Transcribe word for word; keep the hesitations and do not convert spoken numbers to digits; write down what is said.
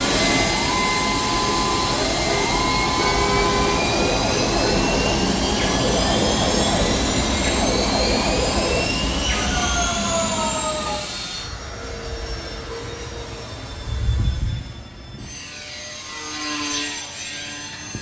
(no speech)